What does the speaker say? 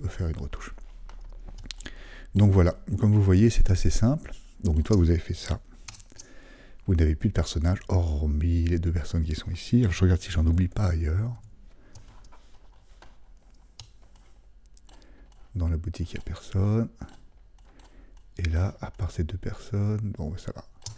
faire une retouche. Donc voilà, comme vous voyez, c'est assez simple. Donc une fois que vous avez fait ça, vous n'avez plus de personnage, hormis les deux personnes qui sont ici. Alors, je regarde si j'en oublie pas ailleurs. Dans la boutique, il n'y a personne. Et là, à part ces deux personnes, bon, ça va.